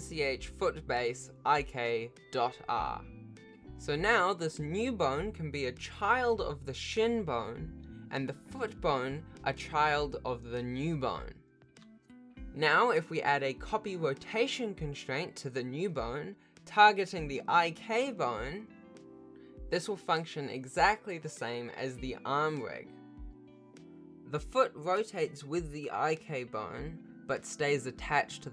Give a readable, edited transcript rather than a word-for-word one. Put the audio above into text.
ch_footbase_ik.r. So now this new bone can be a child of the shin bone, and the foot bone a child of the new bone. Now if we add a copy rotation constraint to the new bone, targeting the IK bone, this will function exactly the same as the arm rig. The foot rotates with the IK bone, but stays attached to